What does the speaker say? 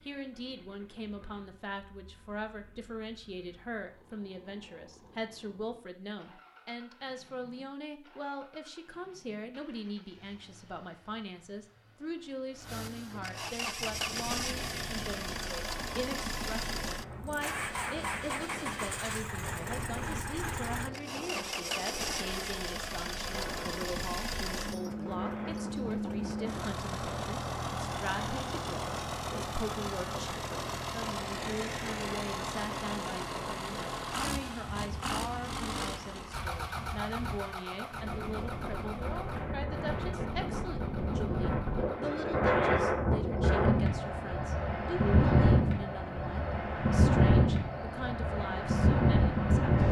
Here indeed one came upon the fact which forever differentiated her from the adventuress, had Sir Wilfrid known. And as for Leone, well, if she comes here, nobody need be anxious about my finances. Through Julie's storming heart there swept longing and bitterness, inexpressible. Why, it looks as though everything has gone to sleep for 100 years, she said, gazing in astonishment at the little hall in its old block, its 2 or 3 stiff hunting benches, its drag-painted walls, its poker-work children. Suddenly Julie turned away and sat down by the window, carrying her eyes far from the house at its door. Madame Bornier and the little crippled girl, cried the Duchess. Excellent, Julie. The little Duchess laid her cheek against her friend's. Do you believe in another life? Strange, the kind of lives so many of us have to